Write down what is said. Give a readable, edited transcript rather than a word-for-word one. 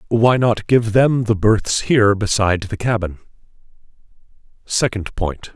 Why not give them the berths here beside the cabin? Second point.